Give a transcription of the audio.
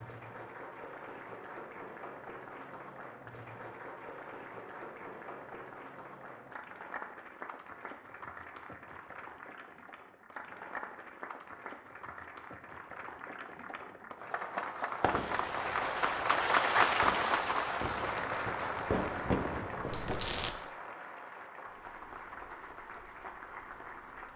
(no speech)